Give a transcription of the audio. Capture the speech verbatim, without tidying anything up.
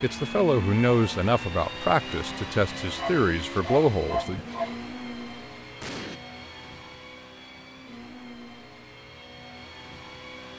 It's the fellow who knows enough about practice to test his theories for blowholes that...